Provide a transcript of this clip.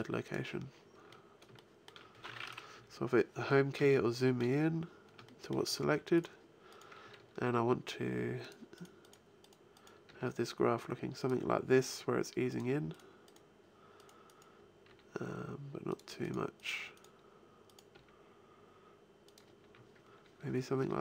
location. So I've hit the home key, it will zoom me in to what's selected, and I want to have this graph looking something like this where it's easing in, but not too much. Maybe something like